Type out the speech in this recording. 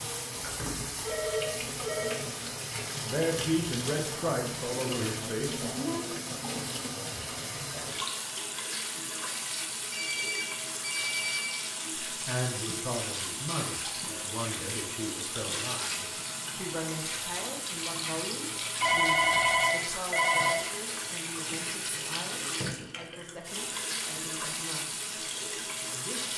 Red peach and red stripes all over his face. And he thought of his mother. One day, if she was still alive. She ran in Paris and Macau, and saw the characters and the adventures of Ireland, like the second and the 29th. This